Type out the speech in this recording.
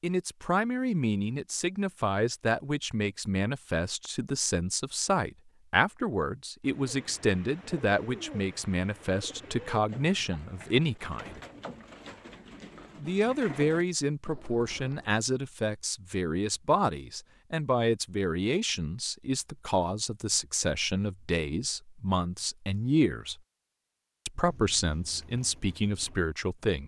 In its primary meaning, it signifies that which makes manifest to the sense of sight. Afterwards, it was extended to that which makes manifest to cognition of any kind. The other varies in proportion as it affects various bodies, and by its variations is the cause of the succession of days, months, and years. Its proper sense in speaking of spiritual things.